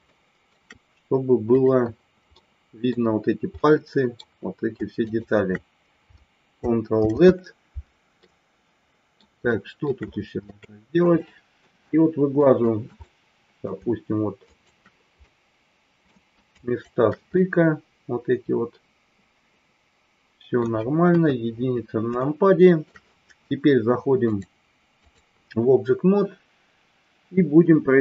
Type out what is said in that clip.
чтобы было видно вот эти пальцы, вот эти все детали. Ctrl-Z. Так, что тут еще можно сделать? И вот выглаживаем, допустим, вот места стыка. Вот эти вот. Все нормально. Единица на нампаде. Теперь заходим в Object Mode и будем проверять.